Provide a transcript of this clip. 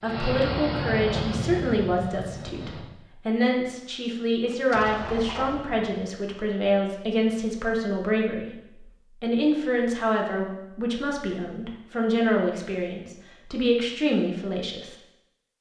Of political courage he certainly was destitute, and thence chiefly is derived the strong prejudice which prevails against his personal bravery. An inference, however, which must be owned, from general experience, to be extremely fallacious.